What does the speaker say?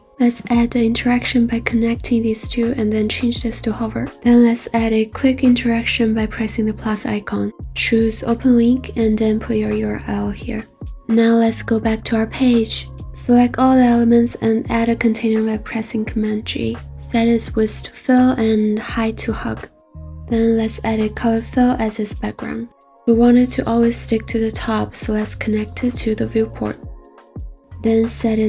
Let's add the interaction by connecting these two and then change this to hover. Then let's add a quick interaction by pressing the plus icon. Choose open link and then put your URL here. Now let's go back to our page. Select all the elements and add a container by pressing Command G. Set its width to fill and height to hug. Then let's add a colored fill as its background. We want it to always stick to the top, so let's connect it to the viewport. Then set its